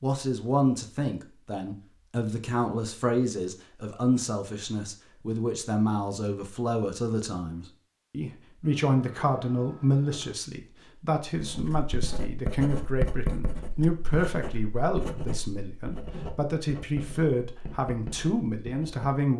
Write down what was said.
What is one to think, then, of the countless phrases of unselfishness with which their mouths overflow at other times? Rejoined the Cardinal maliciously that His Majesty, the King of Great Britain, knew perfectly well this million, but that he preferred having 2 millions to having